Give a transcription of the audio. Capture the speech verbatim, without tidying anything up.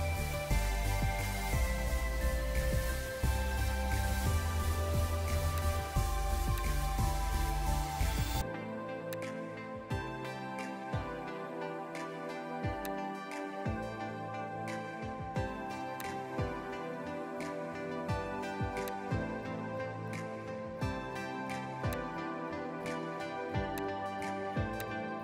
(no speech)